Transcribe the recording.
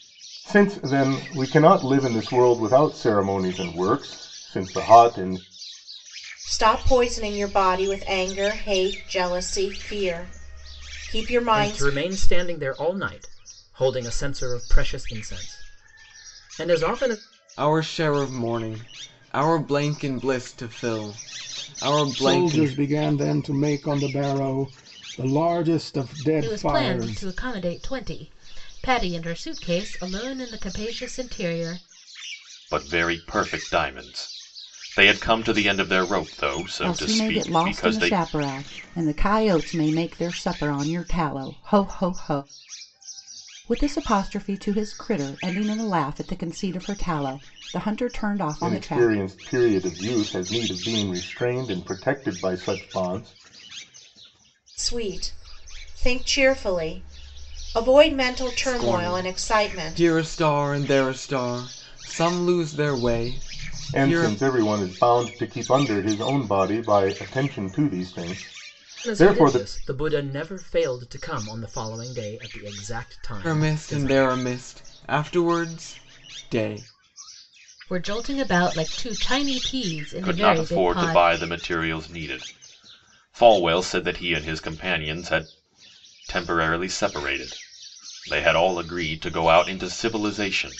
Since, then, we cannot live in this world without ceremonies and works, since the hot and... Stop poisoning your body with anger, hate, jealousy, fear. Keep your mind... And to remain standing there all night, holding a censer of precious incense. And as often as... Our share of mourning, our blank in bliss to fill. Our blank... Soldiers began then to make on the barrow the largest of dead fires. It was planned to accommodate 20. Patty and her suitcase alone in the capacious interior. But very perfect diamonds. They had come to the end of their rope, though, so to speak, may get lost because in the chaparral, and the coyotes may make their supper on your tallow. Ho, ho, ho. With this apostrophe to his critter, ending in a laugh at the conceit of her tallow, the hunter turned off on the track. An experienced period of youth has need of being restrained and protected by such bonds. Sweet. Think cheerfully. Avoid mental turmoil and excitement. Here a star and there a star. Some lose their way. And since everyone is bound to keep under his own body by attention to these things, therefore the Buddha never failed to come on the following day at the exact time. There a mist and there a mist. Afterwards, day. We're jolting about like two tiny peas in a very big pot. Could not afford to buy the materials needed. Falwell said that he and his companions had temporarily separated. They had all agreed to go out into civilization